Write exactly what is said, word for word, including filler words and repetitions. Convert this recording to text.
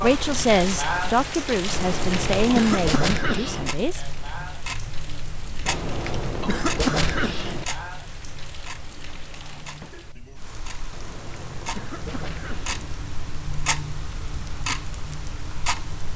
Rachel says Doctor Bruce has been staying in Maryland for two Sundays.